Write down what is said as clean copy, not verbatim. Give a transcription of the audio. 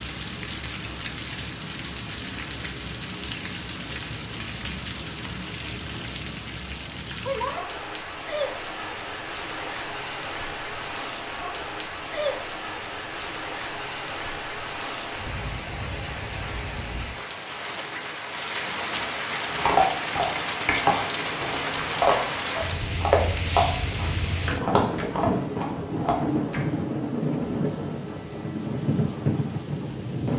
(no speech)